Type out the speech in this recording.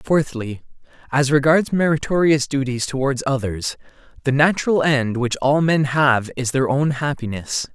Fourthly, as regards meritorious duties towards others, the natural end which all men have is their own happiness.